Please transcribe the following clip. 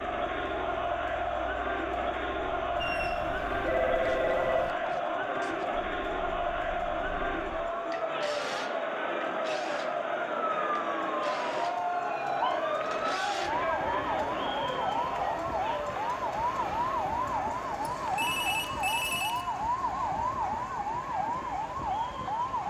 (no speech)